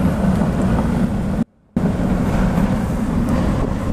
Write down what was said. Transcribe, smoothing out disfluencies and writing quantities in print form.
(no speech)